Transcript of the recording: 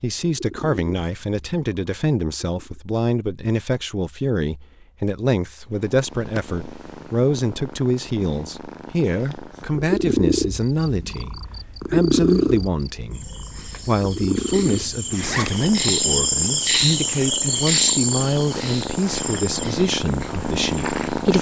He seized a carving knife and attempted to defend himself with blind but ineffectual fury, and at length, with a desperate effort, rose and took to his heels. Here, combativeness is a nullity, absolutely wanting, while the fullness of the sentimental organs indicate at once the mild and peaceful disposition of the sheep.